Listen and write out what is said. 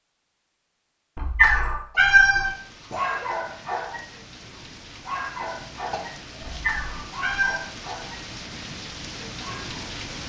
(no speech)